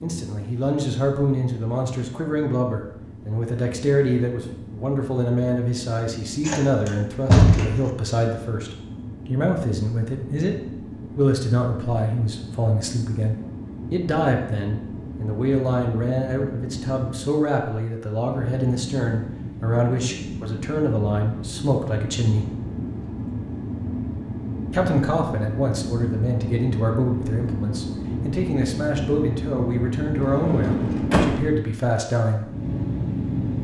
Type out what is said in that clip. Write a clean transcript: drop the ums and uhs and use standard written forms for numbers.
Instantly, he lunged his harpoon into the monster's quivering blubber, and with a dexterity that was wonderful in a man of his size, he seized another and thrust it to the hilt beside the first. Your mouth isn't with it, is it? Willis did not reply. He was falling asleep again. It dived then, and the whale line ran out of its tub so rapidly that the loggerhead in the stern, around which was a turn of the line, smoked like a chimney. Captain Coffin at once ordered the men to get into our boat with their implements, and taking the smashed boat in tow, we returned to our own whale, which appeared to be fast dying.